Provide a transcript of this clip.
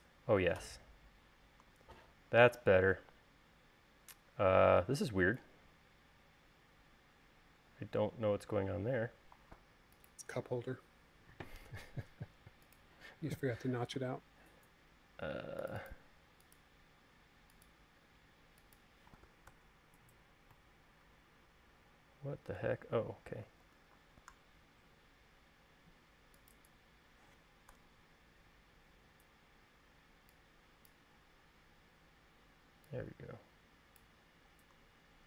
Oh yes, that's better. This is weird. I don't know what's going on there. It's a cup holder. You just forgot to notch it out. What the heck? Oh, okay. There we go.